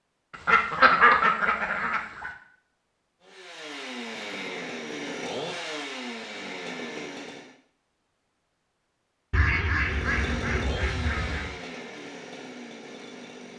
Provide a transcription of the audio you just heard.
(no speech)